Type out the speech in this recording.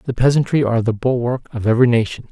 The peasantry are the bulwark of every nation.